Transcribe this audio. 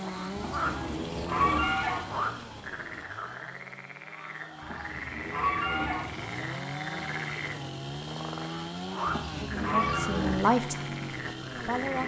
Once in a lifetime.